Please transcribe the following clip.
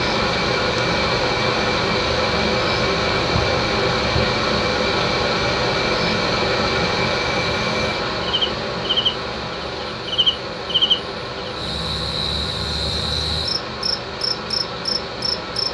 (no speech)